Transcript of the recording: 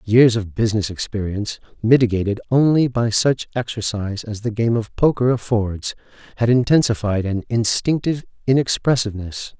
Years of business experience, mitigated only by such exercise as the game of poker affords, had intensified an instinctive inexpressiveness